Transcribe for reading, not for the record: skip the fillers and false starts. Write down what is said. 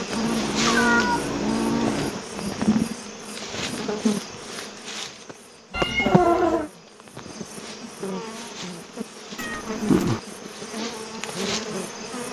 (no speech)